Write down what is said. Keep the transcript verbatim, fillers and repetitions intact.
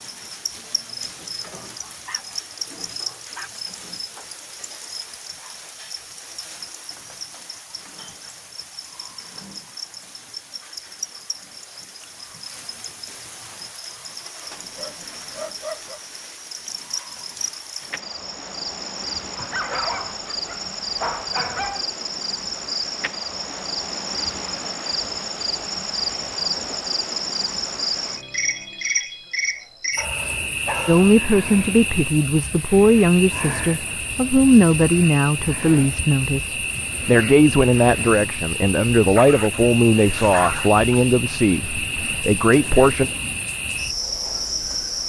The only person to be pitied was the poor younger sister, of whom nobody now took the least notice. Their gaze went in that direction, and under the light of a full moon they saw, sliding into the sea, a great portion